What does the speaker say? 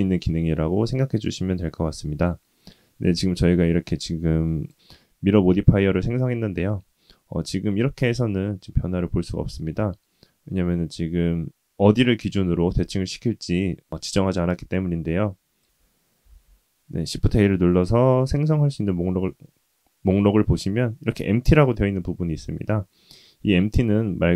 있는 기능이라고 생각해 주시면 될 것 같습니다. 네, 지금 저희가 이렇게 지금 미러 모디파이어를 생성했는데요. 지금 이렇게 해서는 지금 변화를 볼 수가 없습니다. 왜냐면은 지금 어디를 기준으로 대칭을 시킬지 지정하지 않았기 때문인데요. 네, Shift A를 눌러서 생성할 수 있는 목록을 보시면 이렇게 empty라고 되어 있는 부분이 있습니다. 이 empty는 말